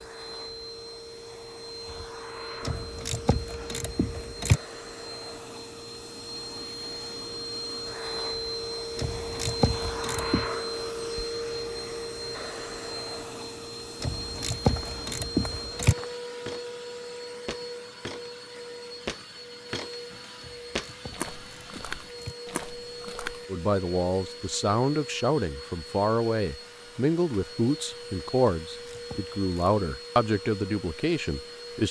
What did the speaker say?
By the walls, the sound of shouting from far away, mingled with hoots and chords. It grew louder. The object of the duplication is